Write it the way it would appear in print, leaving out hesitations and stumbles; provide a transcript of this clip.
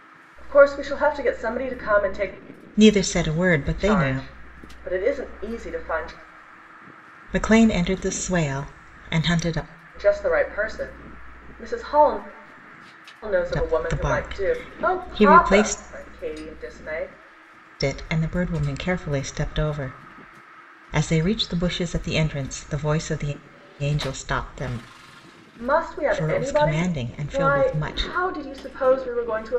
Of course, we shall have to get somebody to come and take... Neither said a word, but they knew. But it isn't easy to find... McLean entered the swale and hunted up... just the right person. Mrs. Holland knows of a woman who might do... Oh, he replaced... Katie in dismay. And the bird woman carefully stepped over. As they reached the bushes at the entrance, the voice of the angel stopped them. Must we have anybody? For it was commanding and filled with much. How did you suppose we were going to